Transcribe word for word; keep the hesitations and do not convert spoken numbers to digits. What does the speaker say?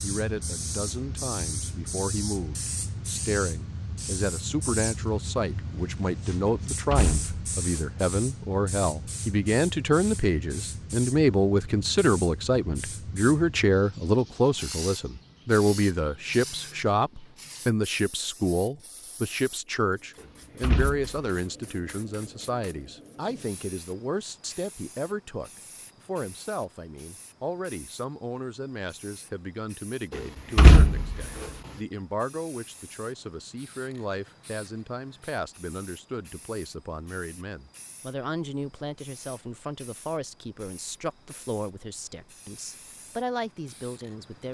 He read it a dozen times before he moved, staring as at a supernatural sight which might denote the triumph of either heaven or hell. He began to turn the pages, and Mabel, with considerable excitement, drew her chair a little closer to listen. There will be the ship's shop, and the ship's school, the ship's church, and various other institutions and societies. I think it is the worst step he ever took. For himself, I mean. Already, some owners and masters have begun to mitigate to a certain extent. The embargo which the choice of a seafaring life has in times past been understood to place upon married men. Mother Ingenue planted herself in front of the forest keeper and struck the floor with her stick. But I like these buildings with their